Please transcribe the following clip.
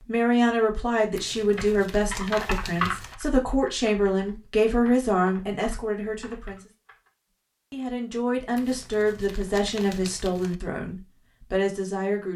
Mariana replied that she would do her best to help the prince, so the court chamberlain gave her his arm and escorted her to the princess. He had enjoyed undisturbed the possession of his stolen throne, but his desire grew